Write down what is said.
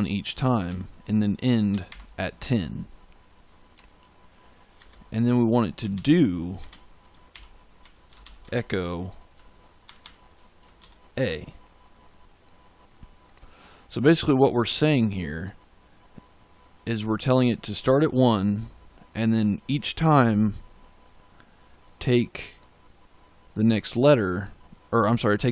each time and then end at 10. And then we want it to do echo A. So basically what we're saying here is we're telling it to start at 1 and then each time take the next letter, or I'm sorry, take